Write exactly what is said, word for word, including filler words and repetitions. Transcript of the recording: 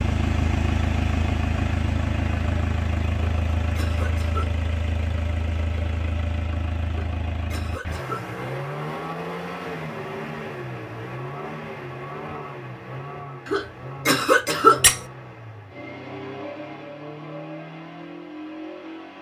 (no speech)